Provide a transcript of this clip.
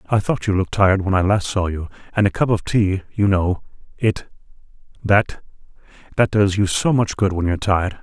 I thought you looked tired when I last saw you, and a cup of tea, you know, that does you so much good when you're tired.